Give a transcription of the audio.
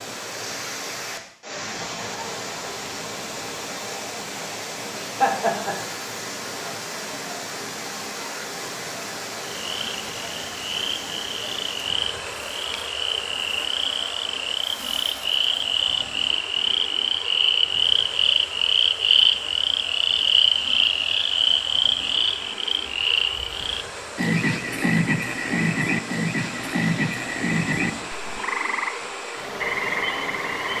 (no speech)